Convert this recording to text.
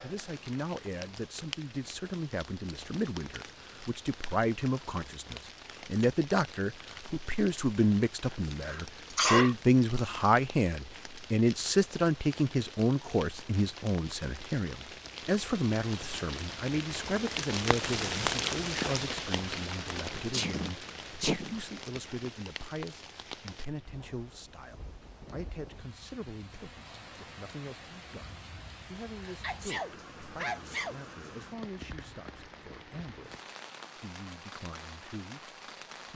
To this I can now add that something did certainly happen to Mr. Midwinter, which deprived him of consciousness, and that the doctor, who appears to have been mixed up in the matter, carried things with a high hand, and insisted on taking his own course in his own sanitarium. As for the matter of the sermon, I may describe it as a narrative of Mrs. Oldershaw's experience in a dilapidated room, profusely illustrated in the pious and penitential style. I attach considerable importance, if nothing else can be done, to having Miss Gwilt privately look after, as long as she stops for Ambrose. Do you decline, too?